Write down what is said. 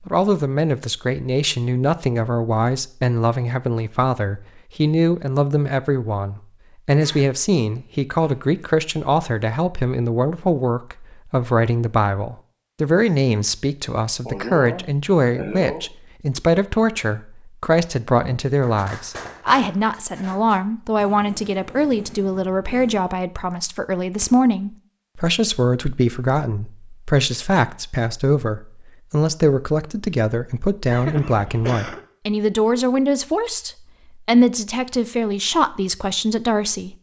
But although the men of this great nation knew nothing of our wise and loving Heavenly Father, He knew and loved them every one. And as we have seen, He called a Greek Christian author to help Him in the wonderful work of writing the Bible. Their very names speak to us of the courage and joy which, in spite of torture, Christ had brought into their lives. I had not set an alarm, though I wanted to get up early to do a little repair job I had promised for early this morning. Precious words would be forgotten, precious facts passed over, unless they were collected together and put down in black and white. Any of the doors or windows forced? And the detective fairly shot these questions at Darcy.